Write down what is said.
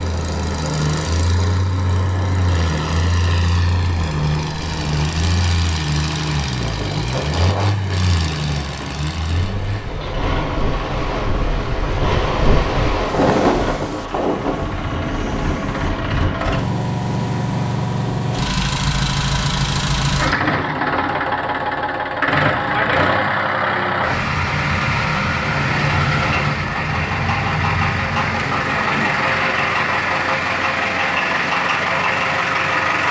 (no speech)